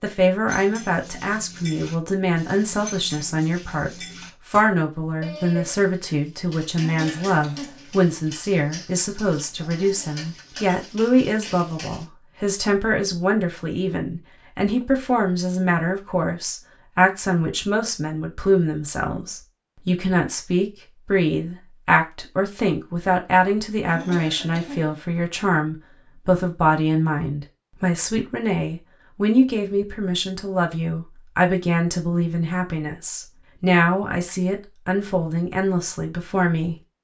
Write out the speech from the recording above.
The favor I am about to ask from you will demand unselfishness on your part, far nobler than the servitude to which a man's love, when sincere, is supposed to reduce him. Yet Louis is lovable, his temper is wonderfully even, and he performs, as a matter of course, acts on which most men would plume themselves. You cannot speak, breathe, act, or think without adding to the admiration I feel for your charm, both of body and mind. My sweet Renée, when you gave me permission to love you, I began to believe in happiness. Now I see it unfolding endlessly before me.